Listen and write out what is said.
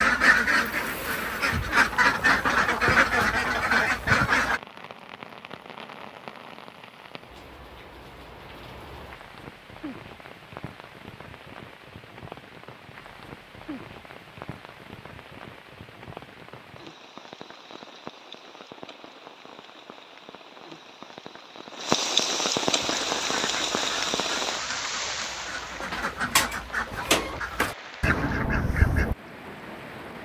(no speech)